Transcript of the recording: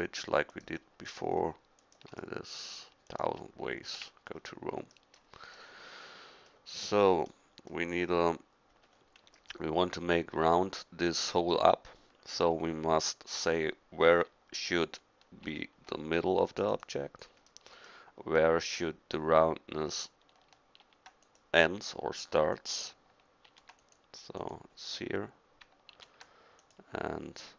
bridge like we did before. There's 1,000 ways go to Rome. So we need we want to make round this hole up, so we must say where should be the middle of the object, where should the roundness ends or starts, so it's here, and